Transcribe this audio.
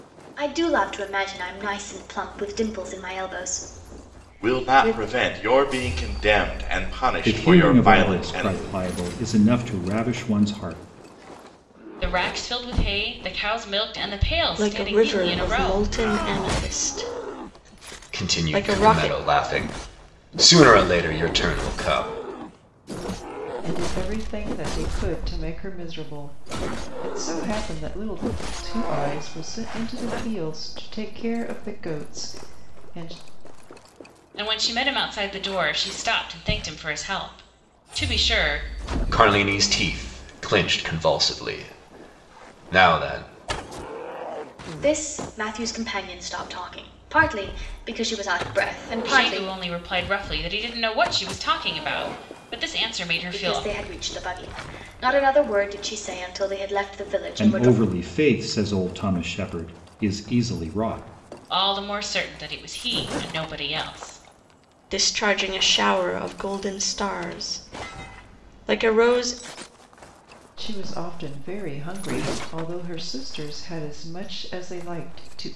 I do love to imagine I'm nice and plump with dimples in my elbows. Will not prevent your being condemned and punished for your violence and pliable is enough to ravish one's heart. The racks filled with hay, the cows milked, and the pails like standing neatly in a row. Like a river of molten amethyst. Continued like Kumamoto, laughing. Sooner or later, your turn will come. I did everything that they could to make her miserable. It so happened that little Two Eyes was sent into the fields to take care of the goats, and when she met him outside the door, she stopped and thanked him for his help. To be sure, Carlini's teeth clenched convulsively. Now then. This, Matthew's companion stopped talking. Partly because she was out of breath, and partly Shangu only replied roughly that he didn't know what she was talking about. But this answer made her feel... Because they had reached the buggy. Not another word did she say until they had left the village and were... overly faith, says old Thomas Shepard, is easily wrought. All the more certain that it was he and nobody else. Discharging a shower of golden stars. Like a rose... She was often very hungry, although her sisters had as much as they liked to